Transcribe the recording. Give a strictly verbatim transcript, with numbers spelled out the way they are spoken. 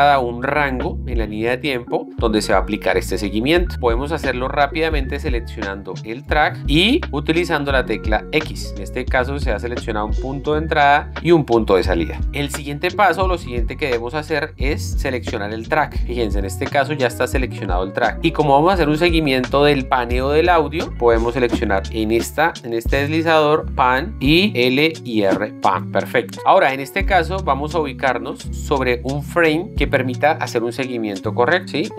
un rango en la línea de tiempo donde se va a aplicar este seguimiento. Podemos hacerlo rápidamente seleccionando el track y utilizando la tecla X. En este caso se ha seleccionado un punto de entrada y un punto de salida. El siguiente paso, lo siguiente que debemos hacer es seleccionar el track. Fíjense, en este caso ya está seleccionado el track, y como vamos a hacer un seguimiento del paneo del audio, podemos seleccionar en esta en este deslizador pan y L y R pan. Perfecto. Ahora en este caso vamos a ubicarnos sobre un frame que permita hacer un seguimiento correcto, ¿sí?